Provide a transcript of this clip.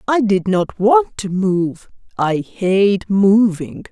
I did not want to move. I hate moving.